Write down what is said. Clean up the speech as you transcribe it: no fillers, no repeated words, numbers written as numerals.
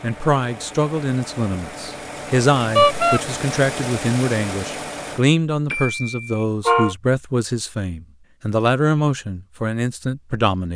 and pride struggled in its lineaments. His eye, which was contracted with inward anguish, gleamed on the persons of those whose breath was his fame, and the latter emotion for an instant predominated.